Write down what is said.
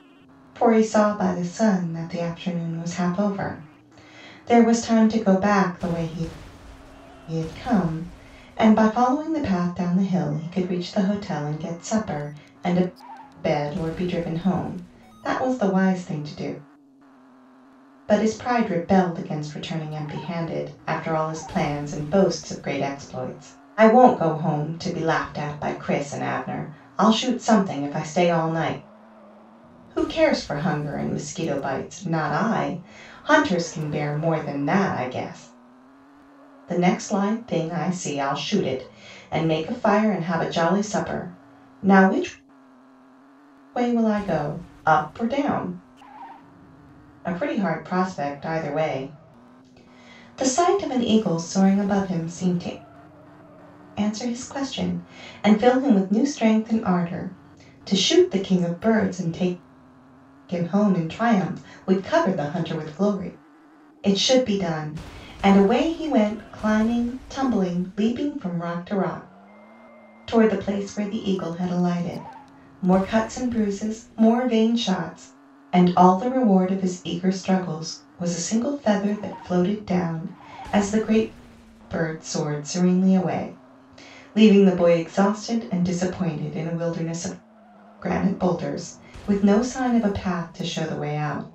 for he saw by the sun that the afternoon was half over. There was time to go back the way he had come, and by following the path down the hill he could reach the hotel and get supper and a bed or be driven home. That was the wise thing to do. But his pride rebelled against returning empty-handed after all his plans and boasts of great exploits. "I won't go home to be laughed at by Chris and Abner. I'll shoot something if I stay all night. Who cares for hunger and mosquito bites? Not I. Hunters can bear more than that, I guess. The next live thing I see, I'll shoot it, and make a fire and have a jolly supper. Now which way will I go, up or down?" A pretty hard prospect either way. The sight of an eagle soaring above him seemed to answer his question and fill him with new strength and ardor. To shoot the king of birds and take him home in triumph would cover the hunter with glory. It should be done, and away he went, climbing, tumbling, leaping from rock to rock, toward the place where the eagle had alighted. More cuts and bruises, more vain shots, and all the reward of his eager struggles was a single feather that floated down as the great bird soared serenely away, leaving the boy exhausted and disappointed in a wilderness of granite boulders, with no sign of a path to show the way out.